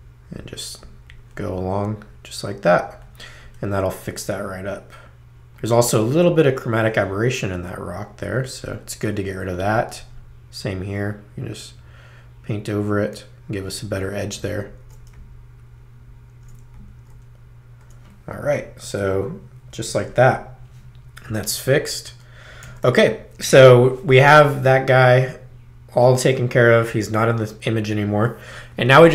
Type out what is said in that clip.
and just go along just like that. And that'll fix that right up. There's also a little bit of chromatic aberration in that rock there, so it's good to get rid of that. Same here, you just paint over it, give us a better edge there. All right, so just like that, and that's fixed. Okay, so we have that guy all taken care of. He's not in the image anymore. And now we